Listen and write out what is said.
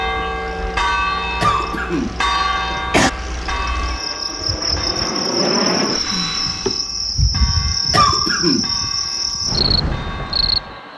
(no speech)